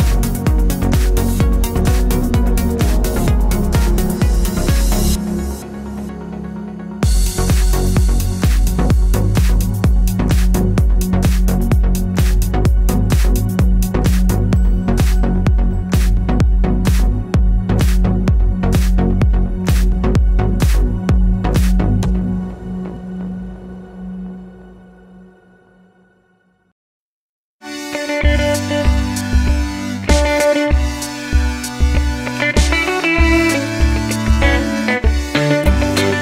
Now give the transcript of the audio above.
(no speech)